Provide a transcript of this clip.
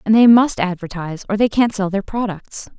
and they must advertise or they can't sell their products.